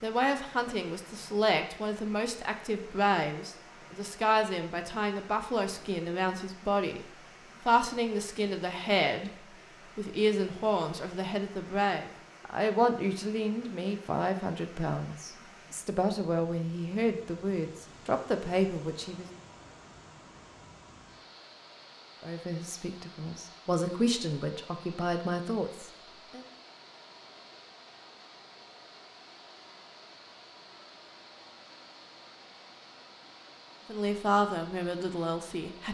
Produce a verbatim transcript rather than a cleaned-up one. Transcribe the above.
Their way of hunting was to select one of the most active braves and disguise him by tying a buffalo skin around his body, fastening the skin of the head with ears and horns over the head of the brave. I want you to lend me five hundred pounds. Mister Butterwell, when he heard the words, dropped the paper which he was over his spectacles. Was a question which occupied my thoughts. Heavenly Father, murmured little Elsie.